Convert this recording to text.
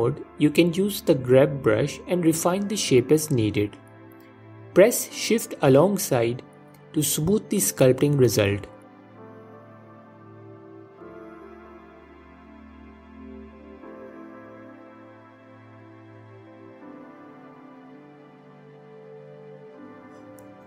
mode, you can use the grab brush and refine the shape as needed. Press Shift alongside to smooth the sculpting result.